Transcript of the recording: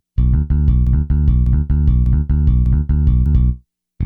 (no speech)